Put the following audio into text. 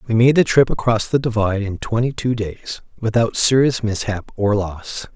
We made the trip across the divide in 22 days, without serious mishap or loss.